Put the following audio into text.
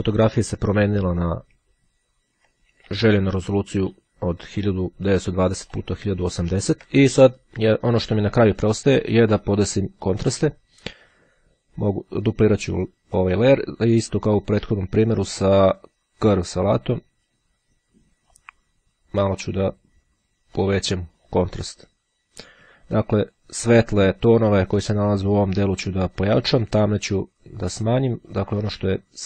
Fotografija se promenila na željenu rezoluciju od 1920x1080 i sad ono što mi na kraju preostaje je da podesim kontraste. Duplirat ću ovaj layer, isto kao u prethodnom primjeru sa curve salatom. Malo ću da povećam kontrast. Dakle, svetle tonove koji se nalaze u ovom delu ću da pojačam, tamne ću da smanjim. Dakle, ono što je